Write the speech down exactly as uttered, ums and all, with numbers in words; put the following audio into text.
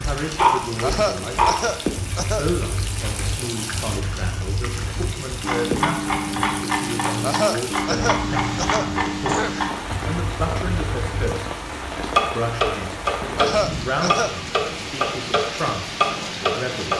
I read brush round equals the trunk rapidly.